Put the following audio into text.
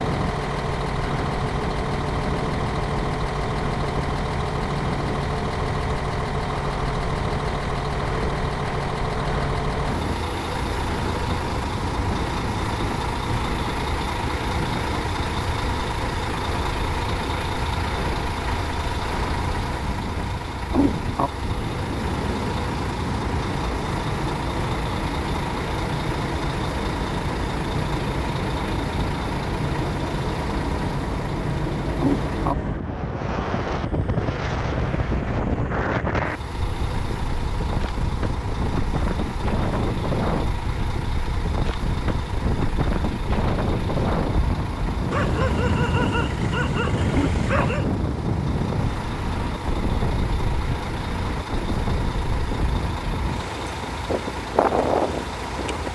(no speech)